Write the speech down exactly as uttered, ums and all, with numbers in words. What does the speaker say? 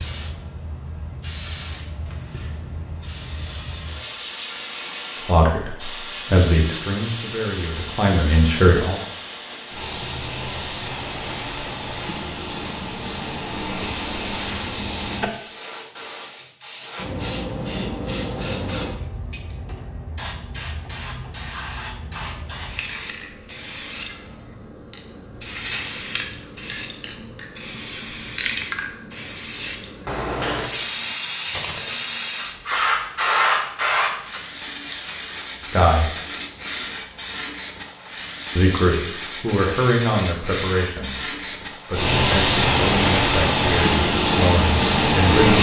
augured, as the extreme severity of the climb remains very long. Sky. The crew, who are hurrying on their preparations, but the descent is going at a sight weary, snoring, and ridden